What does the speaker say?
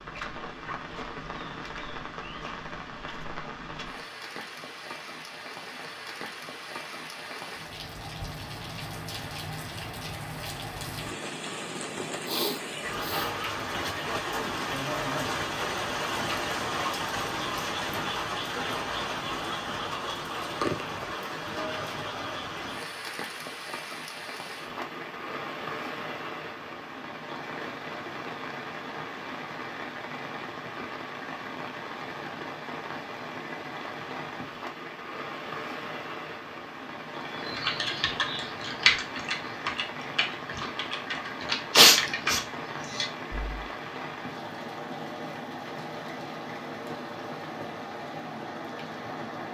(no speech)